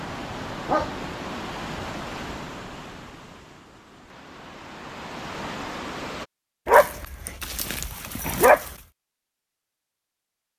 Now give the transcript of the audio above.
(no speech)